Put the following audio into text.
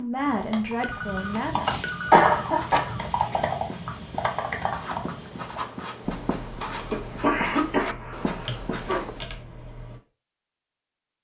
mad and dreadful manner.